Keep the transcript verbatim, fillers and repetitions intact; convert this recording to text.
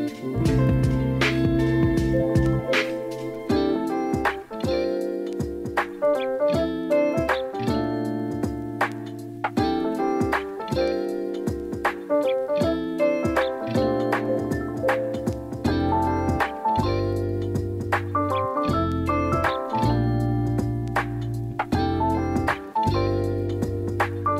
(no speech)